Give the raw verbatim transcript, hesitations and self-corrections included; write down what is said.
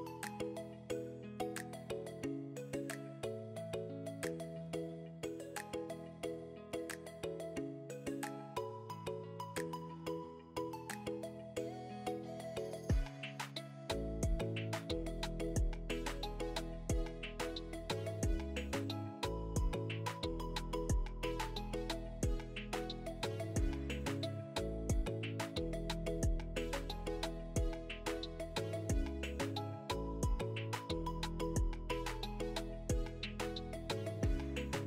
(no speech)